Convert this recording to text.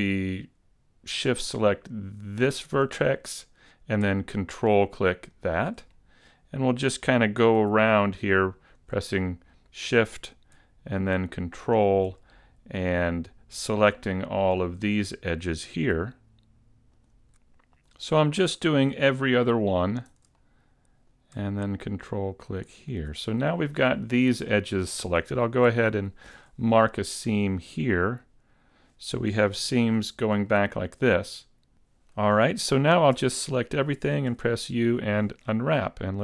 we shift select this vertex and then control click that. And we'll just kind of go around here pressing shift and then control and selecting all of these edges here. So I'm just doing every other one and then control click here. So now we've got these edges selected. I'll go ahead and mark a seam here. So we have seams going back like this. All right, so now I'll just select everything and press U and unwrap. And